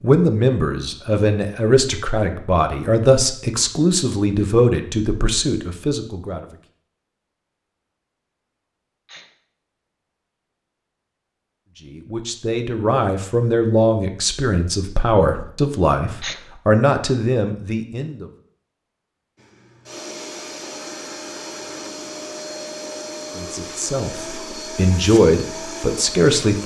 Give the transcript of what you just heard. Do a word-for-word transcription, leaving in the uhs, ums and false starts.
When the members of an aristocratic body are thus exclusively devoted to the pursuit of physical gratification, which they derive from their long experience of power of life, are not to them the end of itself, enjoyed but scarcely